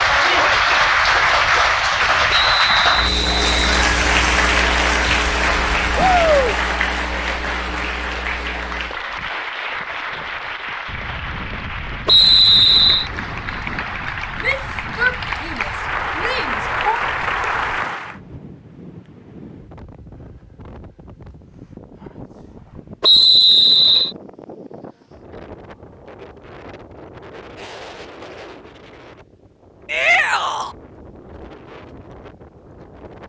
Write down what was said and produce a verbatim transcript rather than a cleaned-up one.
(no speech)